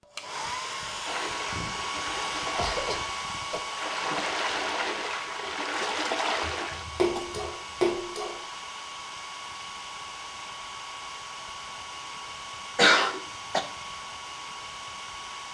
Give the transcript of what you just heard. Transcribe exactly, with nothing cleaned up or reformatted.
(no speech)